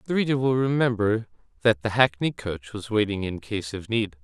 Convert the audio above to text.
The reader will remember that the Hackney coach was waiting in case of need.